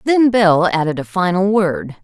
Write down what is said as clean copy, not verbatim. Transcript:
Then Bill added a final word.